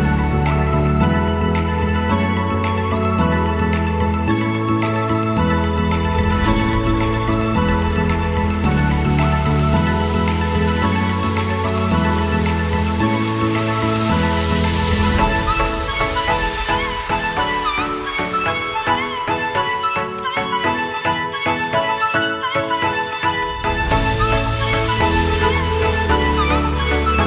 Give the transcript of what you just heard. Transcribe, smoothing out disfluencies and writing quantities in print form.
(no speech)